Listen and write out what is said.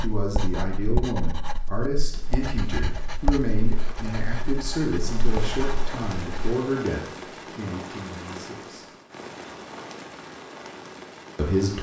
She was the ideal woman, artist and teacher, who remained in active service until a short time before her death in 1896. His